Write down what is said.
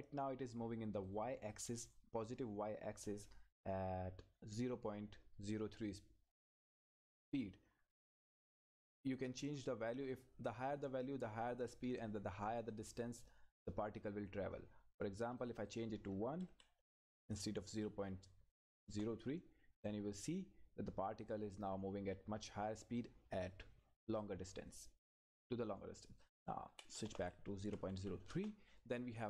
now it is moving in the y-axis, positive y-axis at 0.03 speed. You can change the value. If the higher the value, the higher the speed, and the higher the distance the particle will travel. For example, if I change it to 1 instead of 0.03, then you will see that the particle is now moving at much higher speed at longer distance, to the longer distance. Now switch back to 0.03. Then we have